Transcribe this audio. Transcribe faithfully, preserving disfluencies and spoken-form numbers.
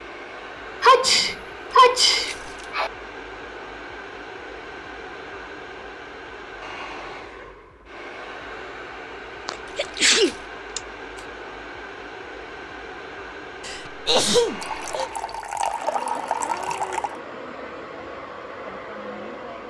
Hutch! Hutch!